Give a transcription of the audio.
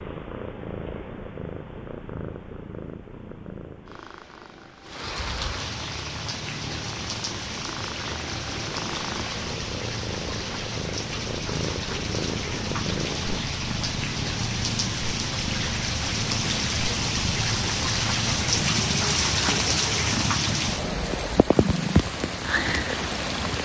(no speech)